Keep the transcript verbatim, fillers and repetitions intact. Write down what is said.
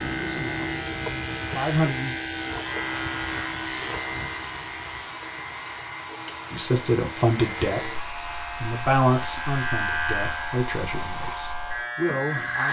five hundred. Consisted of funded debt, and the balance unfunded debt or treasury notes will